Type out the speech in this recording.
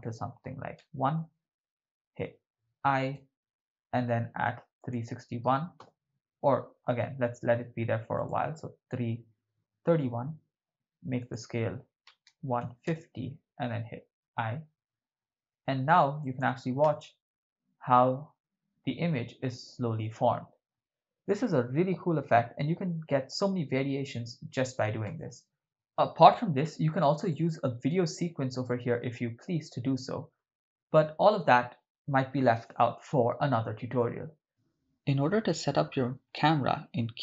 to something like 1, hit I, and then at 361, or again, let's let it be there for a while. So 331, make the scale 150, and then hit I. And now you can actually watch how the image is slowly formed. This is a really cool effect, and you can get so many variations just by doing this. Apart from this, you can also use a video sequence over here if you please to do so, but all of that might be left out for another tutorial. In order to set up your camera in